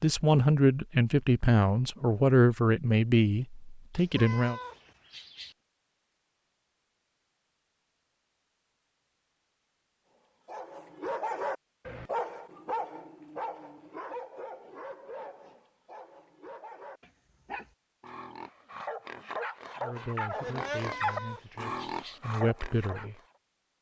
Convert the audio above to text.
This 150 pounds, or whatever it may be, take it in round. Arabella hid her face in her handkerchief and wept bitterly.